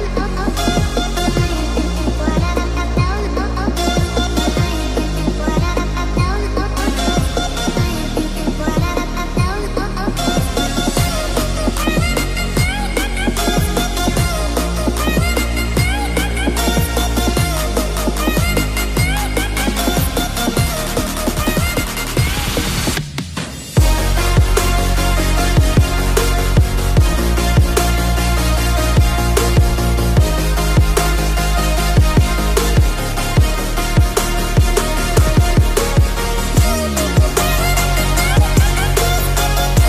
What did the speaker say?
(no speech)